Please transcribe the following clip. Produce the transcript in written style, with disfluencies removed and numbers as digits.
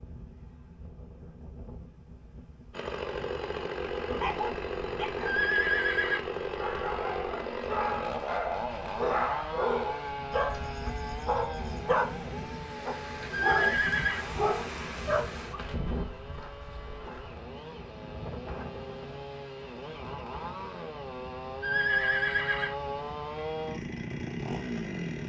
(no speech)